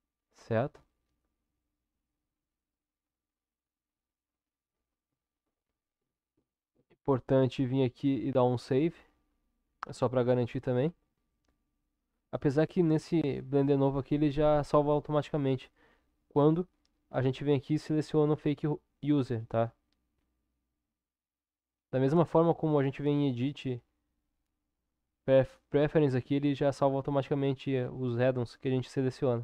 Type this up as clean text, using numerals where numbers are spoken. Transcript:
certo? Importante vir aqui e dar um save, é só para garantir também. Apesar que nesse Blender novo aqui ele já salva automaticamente quando a gente vem aqui e seleciona o Fake User, tá? Da mesma forma como a gente vem em Edit Preference aqui, ele já salva automaticamente os add-ons que a gente seleciona.